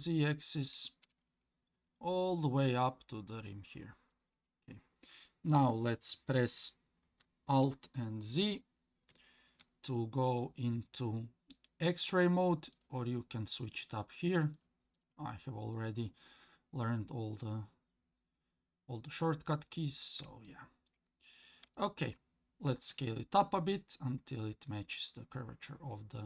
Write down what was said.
z-axis all the way up to the rim here. Okay. Now let's press Alt and Z to go into X-ray mode, or you can switch it up here. I have already learned all the shortcut keys, so yeah. Okay, let's scale it up a bit until it matches the curvature of the